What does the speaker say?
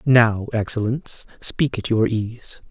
Now, Excellence, speak at your ease.